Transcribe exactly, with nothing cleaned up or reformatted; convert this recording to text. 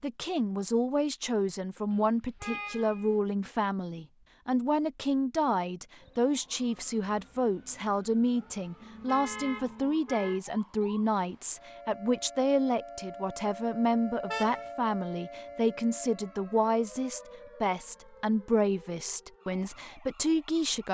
The king was always chosen from one particular ruling family, and when a king died, those chiefs who had votes held a meeting lasting for three days and three nights, at which they elected whatever member of that family they considered the wisest, best, and bravest. But two Gishigans